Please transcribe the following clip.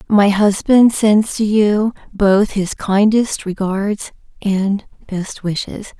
My husband sends to you both his kindest regards and best wishes.